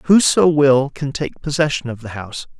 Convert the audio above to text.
Whoso will can take possession of the house.